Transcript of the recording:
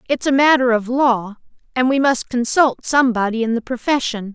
It's a matter of law, and we must consult somebody in the profession.